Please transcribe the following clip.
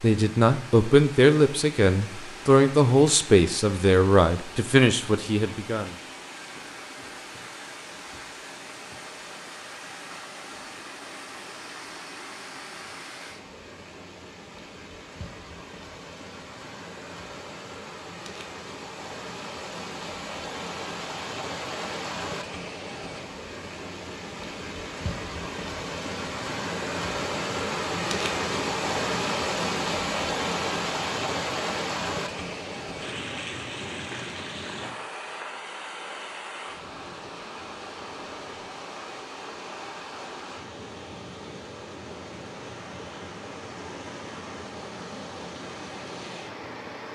They did not open their lips again during the whole space of their ride to finish what he had begun.